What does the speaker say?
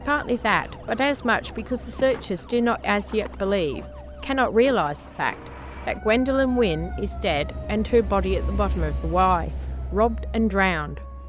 Partly that, but as much because the searchers do not as yet believe, cannot realise the fact, that Gwendolyn Wynne is dead and her body at the bottom of the Wye, robbed and drowned.